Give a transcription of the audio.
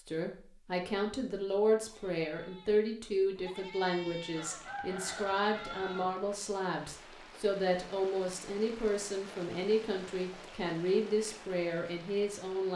I counted the Lord's Prayer in 32 different languages inscribed on marble slabs, so that almost any person from any country can read this prayer in his own language.